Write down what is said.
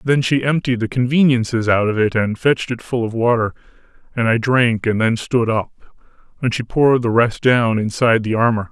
Then she emptied the conveniences out of it and fetched it full of water, and I drank and then stood up, and she poured the rest down inside the armor.